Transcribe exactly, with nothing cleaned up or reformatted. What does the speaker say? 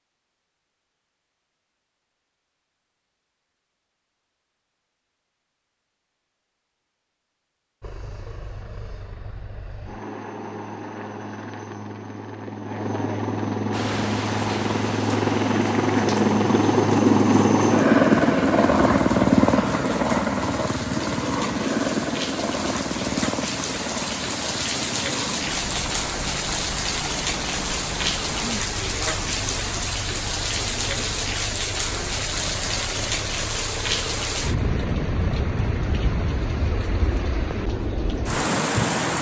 (no speech)